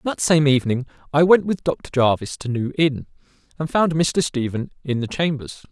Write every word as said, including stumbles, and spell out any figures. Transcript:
That same evening I went with Doctor Jarvis to New Inn, and found Mister Stephen in the chambers.